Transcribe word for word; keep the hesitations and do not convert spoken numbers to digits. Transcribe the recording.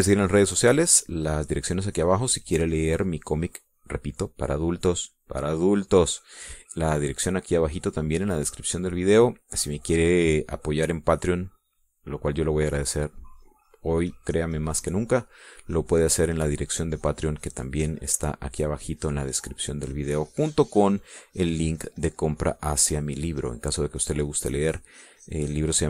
seguir en redes sociales, las direcciones aquí abajo si quiere leer mi cómic, repito, para adultos, para adultos. La dirección aquí abajito también en la descripción del video. Si me quiere apoyar en Patreon, lo cual yo lo voy a agradecer hoy, créame, más que nunca, lo puede hacer en la dirección de Patreon que también está aquí abajito en la descripción del video, junto con el link de compra hacia mi libro. En caso de que a usted le guste leer, el libro se llama